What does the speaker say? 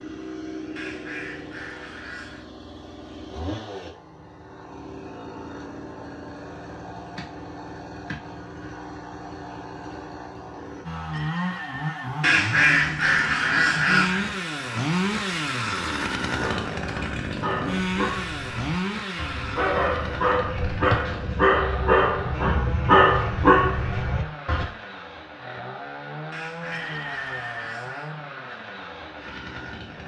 (no speech)